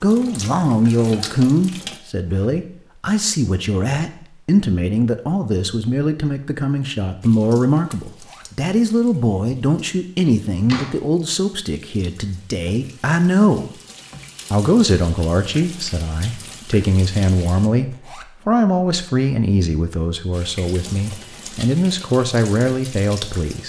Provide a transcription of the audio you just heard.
"Go along, you old coon," said Billy. "I see what you're at," intimating that all this was merely to make the coming shot the more remarkable. "Daddy's little boy don't shoot anything but the old soap stick here today, I know." "How goes it, Uncle Archie?" said I, taking his hand warmly, for I am always free and easy with those who are so with me, and in this course I rarely fail to please.